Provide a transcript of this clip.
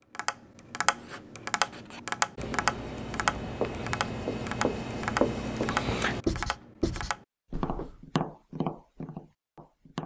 (no speech)